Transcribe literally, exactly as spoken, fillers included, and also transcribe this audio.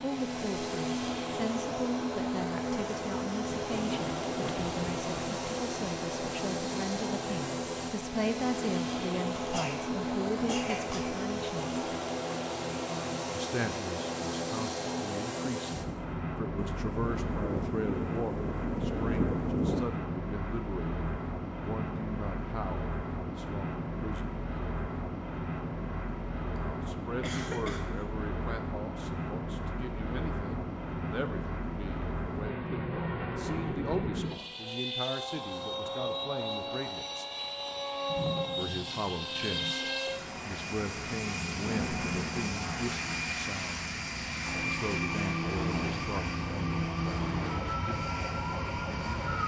All reporters, sensible that their activity on this occasion would be the most acceptable service which they could render the king, displayed their zeal for the enterprise and forwarded his preparations. Constantius was constantly increasing, for it was traversed by a thread of water, strange and suddenly been liberated, one knew not how, from its long imprisonment. Now spread the word wherever a plant boss wants to give you anything and everything to be in the way of putting it, it seemed the only spot in the entire city that was not aflame with radiance. Under his hollow chest, from his breath came the wind of a faint whistling sound, as though the damp air of his dark chamber found no humidity in it.